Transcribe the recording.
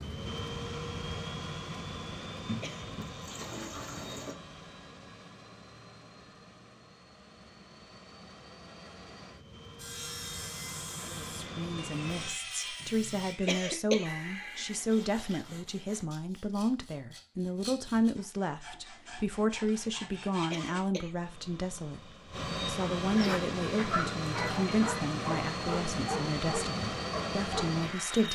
Winds and mists. Teresa had been there so long, she so definitely, to his mind, belonged there. In the little time that was left, before Teresa should be gone and Alan bereft and desolate, saw the one way that lay open to him to convince them by acquiescence in their destiny. Left him where he stood